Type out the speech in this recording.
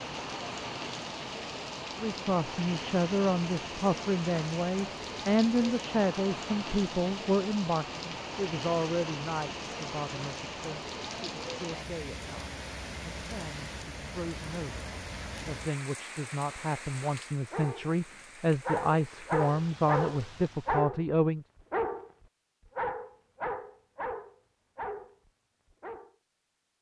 We crossing each other on this puffering gangway, and in the shadows some people were embarking. It was already night at the bottom of the trench. It was still day at night. The sand was frozen over, a thing which does not happen once in a century, as the ice forms on it with difficulty owing